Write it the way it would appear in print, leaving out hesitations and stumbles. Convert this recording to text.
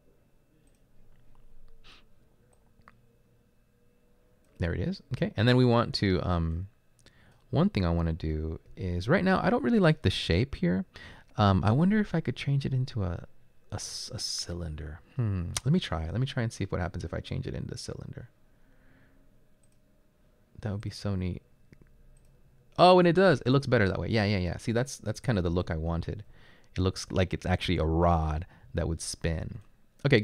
There it is. Okay, and then we want to, one thing I want to do is, right now I don't really like the shape here. I wonder if I could change it into a cylinder. Let me try and see what happens if I change it into a cylinder. That would be so neat. Oh, and it does. It looks better that way. Yeah. See, that's kind of the look I wanted. It looks like it's actually a rod that would spin.